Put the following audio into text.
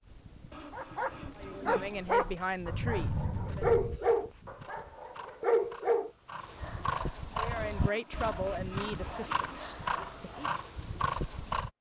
coming and hid behind the trees. They are in great trouble and need assistance.